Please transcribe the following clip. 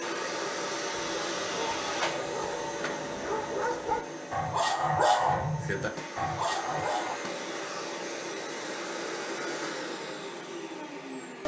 Cierta.